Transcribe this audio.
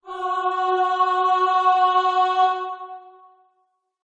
(no speech)